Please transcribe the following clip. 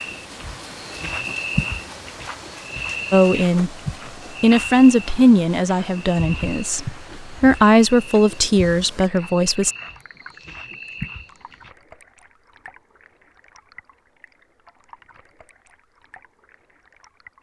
Oh, in a friend's opinion, as I have done in his. Her eyes were full of tears, but her voice was...